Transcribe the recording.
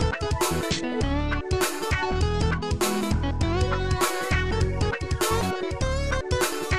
(no speech)